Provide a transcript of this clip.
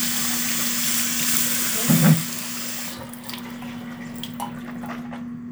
(no speech)